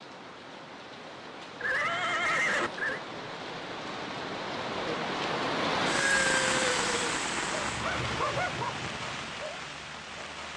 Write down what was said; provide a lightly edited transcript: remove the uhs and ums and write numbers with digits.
(no speech)